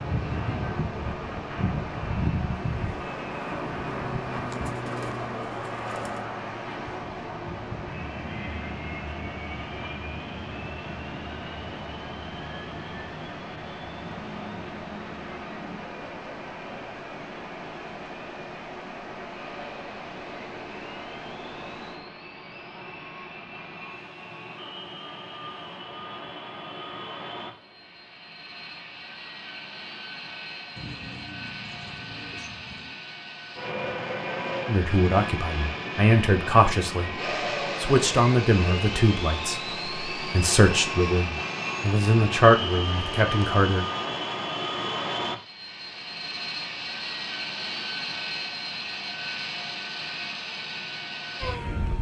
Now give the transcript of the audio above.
Wondered who would occupy me. I entered cautiously, switched on the dimmer of the tube lights, and searched the room. I was in the chart room with Captain Carter.